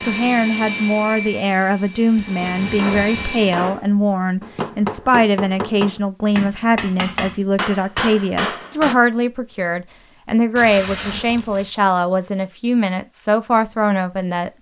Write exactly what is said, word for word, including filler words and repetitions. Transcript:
Treherne had more the air of a doomed man, being very pale and worn, in spite of an occasional gleam of happiness as he looked at Octavia. These were hardly procured, and the grave, which was shamefully shallow, was in a few minutes so far thrown open that